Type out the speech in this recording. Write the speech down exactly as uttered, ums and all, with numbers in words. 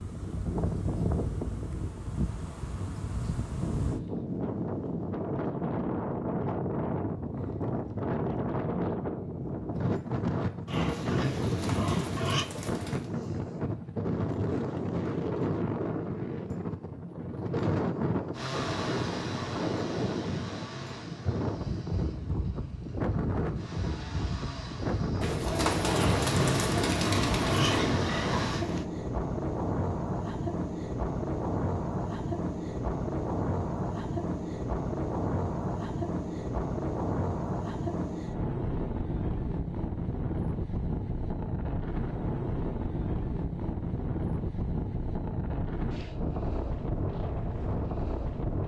(no speech)